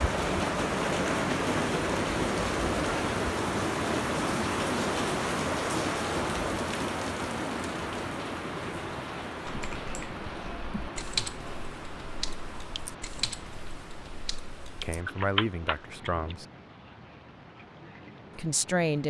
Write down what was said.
Came for my leaving, Dr. Strong's. Constrained